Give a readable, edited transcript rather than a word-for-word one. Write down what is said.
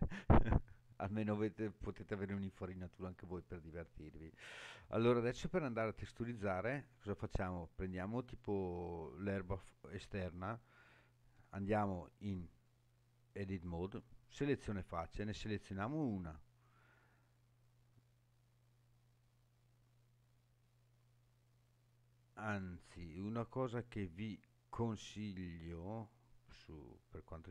Almeno potete avere un'infarinatura anche voi per divertirvi. Allora adesso per andare a texturizzare cosa facciamo? Prendiamo tipo l'erba esterna, andiamo in edit mode, selezione facce, ne selezioniamo una, anzi una cosa che vi consiglio per quanto